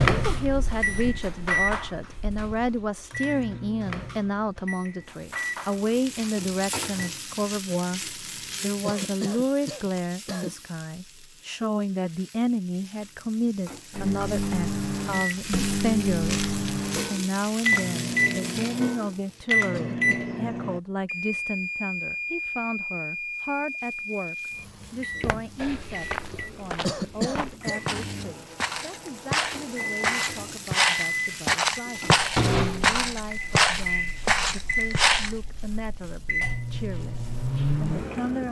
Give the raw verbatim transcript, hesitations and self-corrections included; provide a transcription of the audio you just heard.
Twinkleheels had reached the orchard, and Red was steering in and out among the trees. Away in the direction of Courbevoie, there was a lurid glare in the sky, showing that the enemy had committed another act of incendiarism, and now and then the booming of the artillery echoed like distant thunder. He found her hard at work, destroying insects on old apple trees. That's exactly the way we talk about Betsy Butterfly. In real life of dawn, the place looked unutterably cheerless, and the thunder